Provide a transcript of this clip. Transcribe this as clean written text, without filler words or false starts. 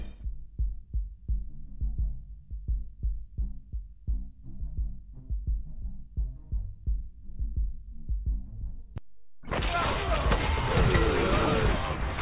(no speech)